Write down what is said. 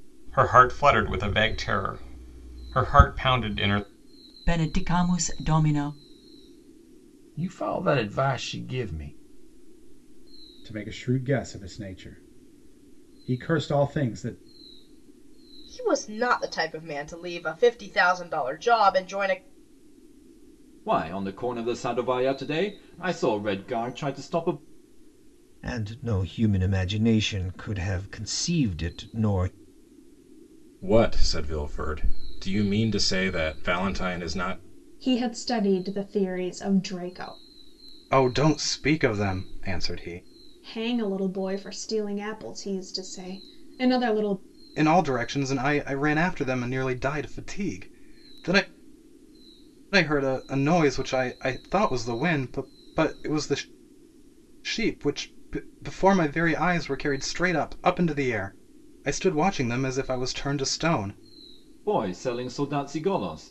Her heart fluttered with a vague terror. Her heart pounded in her... Benedicamus Domino. You follow that advice she give me. To make a shrewd guess of its nature. He cursed all things that... He was not the type of man to leave a $50,000 job and join a... Why, on the corner of the Sadovaya today, I saw a red guard try to stop a... And no human imagination could have conceived it, nor... What, said Villefort, do you mean to say that Valentine is not... He had studied the theories of Draco. Oh, don't speak of them, answered he. Hang a little boy for stealing apples, he used to say. Another little... In all directions, and I ran after them and nearly died of fatigue. Then I heard a noise which I thought was the wind, but it was the sheep, which before my very eyes were carried straight up into the air. I stood watching them as if I was turned to stone. Boys selling soldat cigaros.